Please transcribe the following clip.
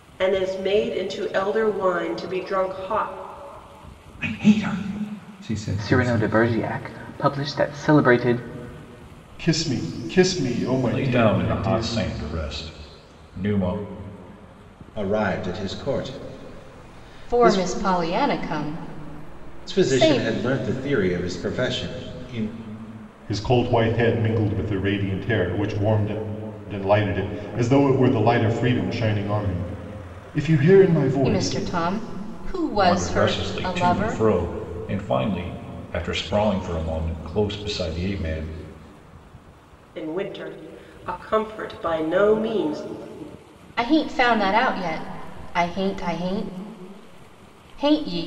and is made into elder wine to be drunk hot. I hate her, she said. Cyrano de Bergerac published that celebrated Kiss me, oh my dear. Lay down in the hot saint to rest. Numa arrived at his court. Miss Pollyanna come. His physician had learnt the theory of his profession. His cold white head mingled with the radiant hair, which warmed it and lighted it, as though it were the light of freedom shining on him. If you hear in my voice... Mr. Tom, who was first a lover? And fro, and finally, after sprawling for a moment close beside the ape-man, in winter, a comfort by no means. I hain't found that out yet. I hain't. Hain't ye?